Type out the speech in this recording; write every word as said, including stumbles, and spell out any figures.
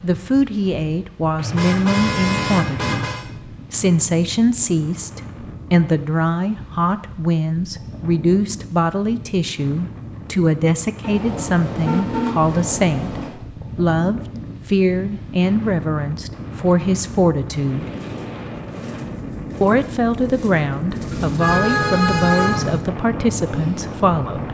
The food he ate was minimum in quantity. Sensation ceased, and the dry, hot winds reduced bodily tissue to a desiccated something called a saint, loved, feared, and reverenced for his fortitude. Before it fell to the ground, a volley from the bows of the participants followed.